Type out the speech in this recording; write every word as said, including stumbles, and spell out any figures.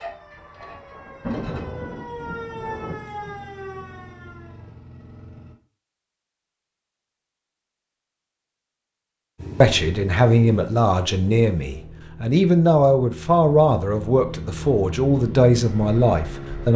Wretched in having him at large and near me, and even though I would far rather have worked at the forge all the days of my life than